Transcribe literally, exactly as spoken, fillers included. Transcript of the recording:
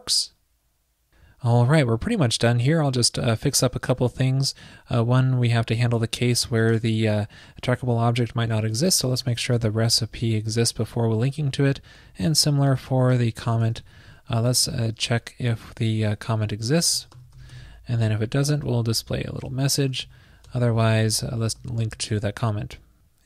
All right, we're pretty much done here. I'll just uh, fix up a couple things. Uh, one, we have to handle the case where the uh, trackable object might not exist, so let's make sure the recipe exists before we're linking to it. And similar for the comment, uh, let's uh, check if the uh, comment exists. And then if it doesn't, we'll display a little message. Otherwise, uh, let's link to that comment.